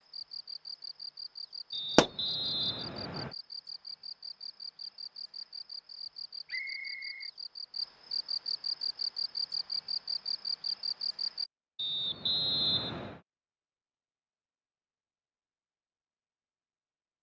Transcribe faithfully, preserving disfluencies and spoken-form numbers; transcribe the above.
(no speech)